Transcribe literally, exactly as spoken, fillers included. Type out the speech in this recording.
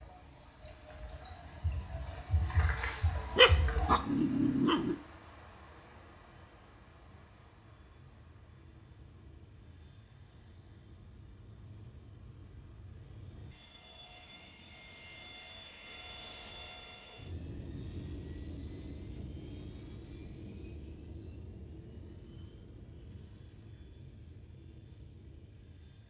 (no speech)